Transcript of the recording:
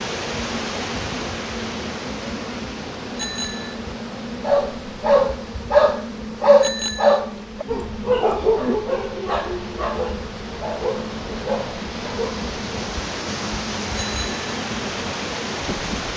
(no speech)